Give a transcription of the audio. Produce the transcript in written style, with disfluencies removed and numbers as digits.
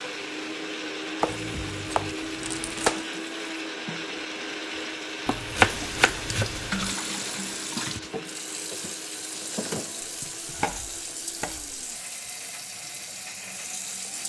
(no speech)